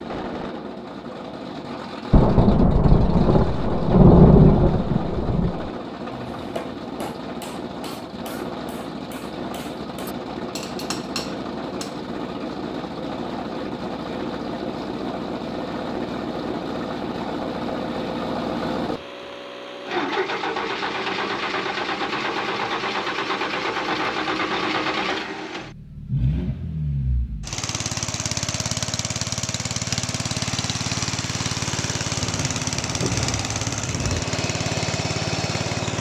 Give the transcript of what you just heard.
(no speech)